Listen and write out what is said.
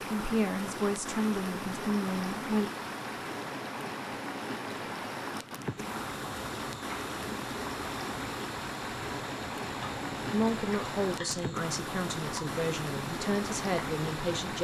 And Pierre, his voice trembling and continuing, went, Mom could not hold the same icy countenance inversionally. He turned his head with an impatient gesture.